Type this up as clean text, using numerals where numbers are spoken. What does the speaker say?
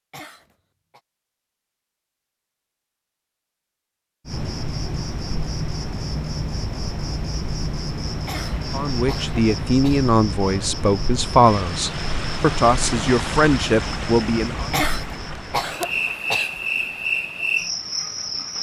On which the Athenian envoy spoke as follows: Protos, as your friendship will be an